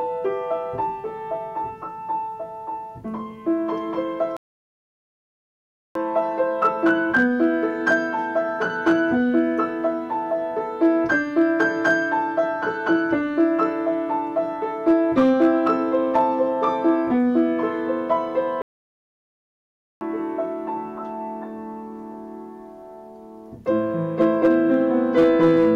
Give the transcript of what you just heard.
(no speech)